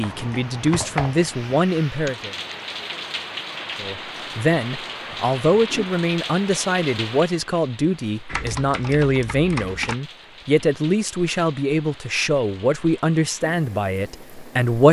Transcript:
can be deduced from this one imperative. Then, although it should remain undecided what is called duty is not merely a vain notion, yet at least we shall be able to show what we understand by it and what